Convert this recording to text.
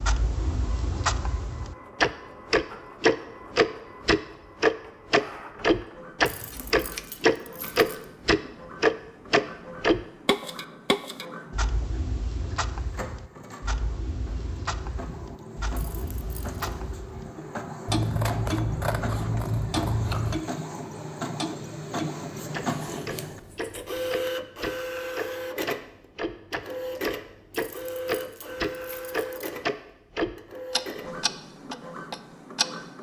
(no speech)